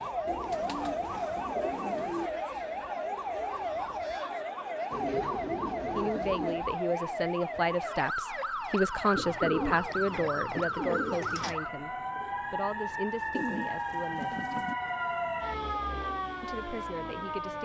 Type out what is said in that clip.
He knew vaguely that he was ascending a flight of steps. He was conscious that he passed through a door and that the door closed behind him, but all this indistinctly as through a mist. To the prisoner that he could distinguish